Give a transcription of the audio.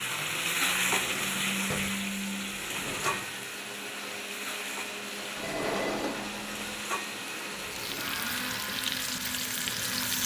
(no speech)